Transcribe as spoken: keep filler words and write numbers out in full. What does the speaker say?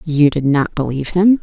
You did not believe him?